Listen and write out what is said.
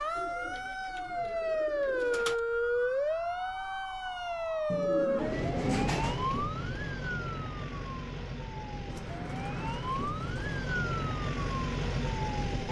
(no speech)